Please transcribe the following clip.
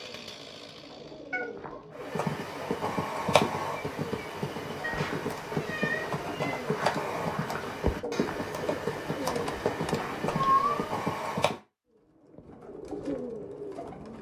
(no speech)